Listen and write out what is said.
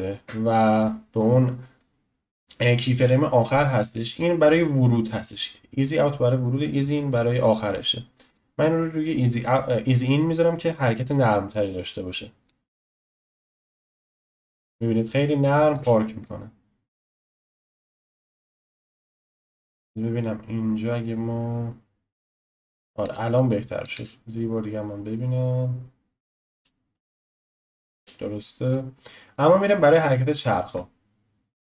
و به اون کی فریم آخر هستش. این برای ورود هستش، ایزی اوت برای ورود، ایزی این برای آخرشه. من رو روی ایزی این میذارم که حرکت نرمتری داشته باشه. میبینید خیلی نرم پارک میکنه. ببینم اینجا اگه ما الان بهتر شد. یه بار دیگه من ببینم. درسته. اما میرم برای حرکت چرخا.